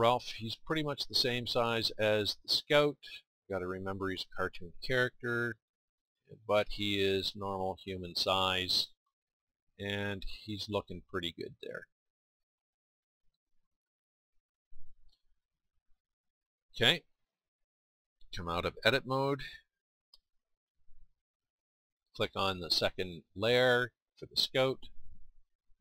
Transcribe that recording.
Ralph, he's pretty much the same size as the Scout. Got to remember he's a cartoon character, but he is normal human size, and he's looking pretty good there. Okay, come out of edit mode, click on the second layer for the Scout,